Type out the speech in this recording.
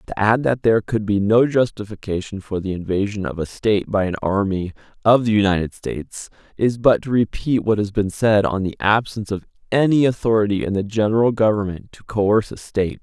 To add that there could be no justification for the invasion of a state by an army of the United States is but to repeat what has been said on the absence of any authority in the general government to coerce a state.